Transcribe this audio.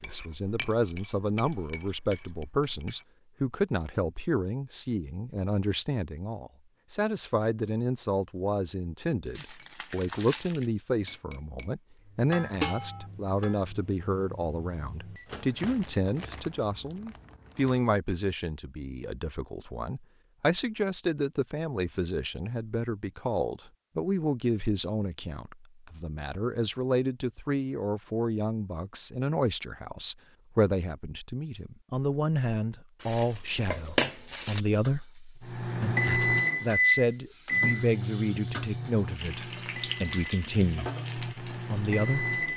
This was in the presence of a number of respectable persons, who could not help hearing, seeing, and understanding all. Satisfied that an insult was intended, Blake looked him in the face for a moment, and then asked, loud enough to be heard all around, "Did you intend to jostle me?" Feeling my position to be a difficult one, I suggested that the family physician had better be called, but we will give his own account of the matter as related to 3 or 4 young bucks in an oyster house, where they happened to meet him. On the one hand, all shadow; on the other, an atom. That said, we beg the reader to take note of it, and we continue. On the other,